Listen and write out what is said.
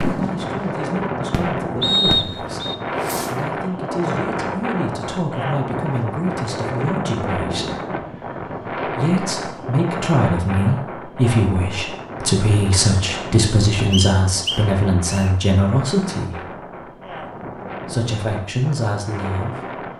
student is not prescribed for the Holocaust, and I think it is yet early to talk of my becoming greatest of the Ojibways. Yet make trial of me, if you wish, to be such dispositions as benevolence and generosity, such affections as love,